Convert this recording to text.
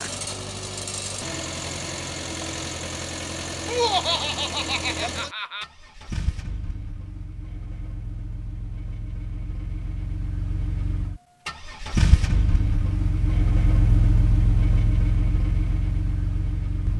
(no speech)